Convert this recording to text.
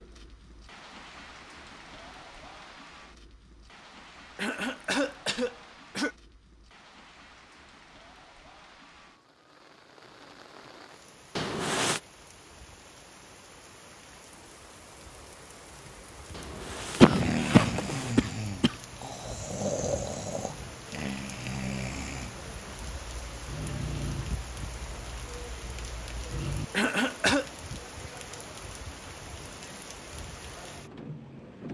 (no speech)